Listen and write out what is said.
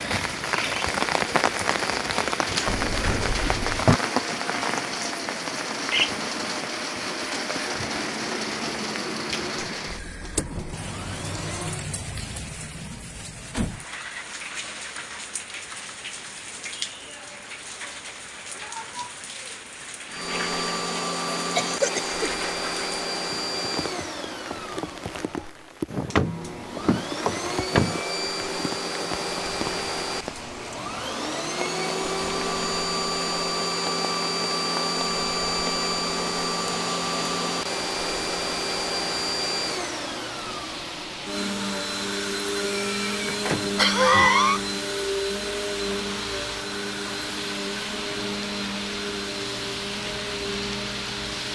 (no speech)